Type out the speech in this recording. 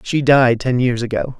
She died 10 years ago.